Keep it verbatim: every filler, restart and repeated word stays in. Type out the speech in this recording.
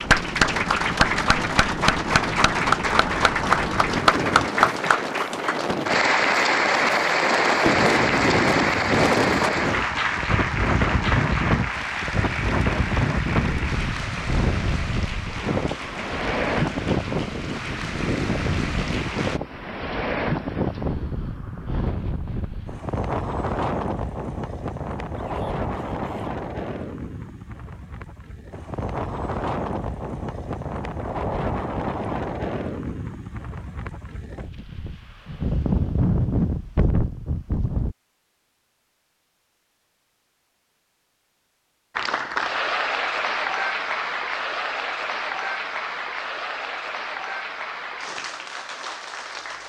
(no speech)